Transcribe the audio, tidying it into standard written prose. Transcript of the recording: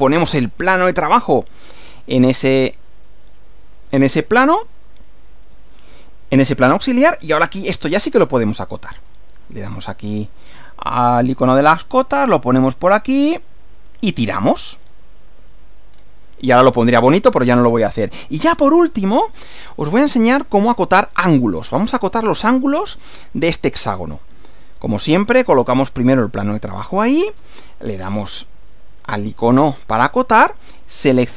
ponemos el plano de trabajo en ese plano auxiliar, y ahora aquí esto ya sí que lo podemos acotar. Le damos aquí al icono de las cotas, lo ponemos por aquí y tiramos. Y ahora lo pondría bonito, pero ya no lo voy a hacer. Y ya por último, os voy a enseñar cómo acotar ángulos. Vamos a acotar los ángulos de este hexágono. Como siempre, colocamos primero el plano de trabajo ahí, le damos al icono para acotar, seleccionamos